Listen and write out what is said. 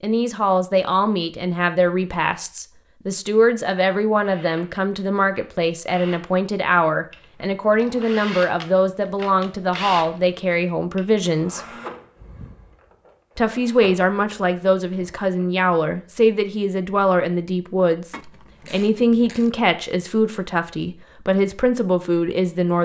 In these halls they all meet and have their repasts. The stewards of every one of them come to the marketplace at an appointed hour, and according to the number of those that belong to the hall they carry home provisions. Tuffy's ways are much like those of his cousin Yowler, save that he is a dweller in the deep woods. Anything he can catch is food for Tufty, but his principal food is the northern